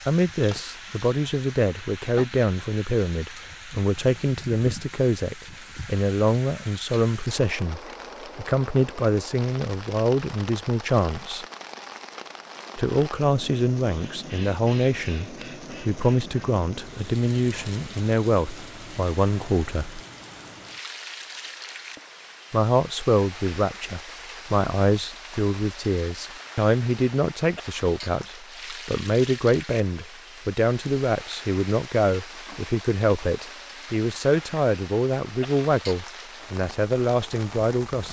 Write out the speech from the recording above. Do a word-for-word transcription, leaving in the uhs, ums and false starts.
Amid this, the bodies of the dead were carried down from the pyramid, and were taken to the Mista Kosek in a long and solemn procession, accompanied by the singing of wild and dismal chants. To all classes and ranks in the whole nation we promised to grant a diminution in their wealth by one quarter. My heart swelled with rapture, my eyes filled with tears. Time he did not take the short cut, but made a great bend, for down to the rats he would not go if he could help it. He was so tired of all that wiggle waggle and that everlasting bridal gossip